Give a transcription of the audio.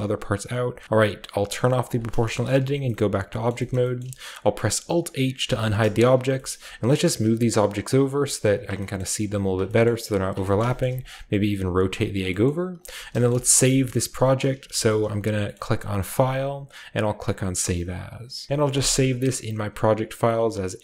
other parts out. All right, I'll turn off the proportional editing and go back to object mode. I'll press Alt-H to unhide the objects, and let's just move these objects over so that I can kind of see them a little bit better so they're not overlapping. Maybe even rotate the egg over. And then let's save this project. So I'm gonna click on File, and I'll click on Save As. And I'll just save this in my project files as